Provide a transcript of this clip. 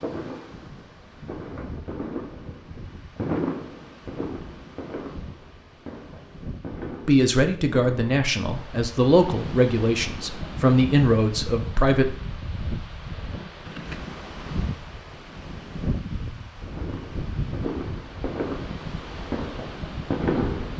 Be as ready to guard the national as the local regulations from the inroads of private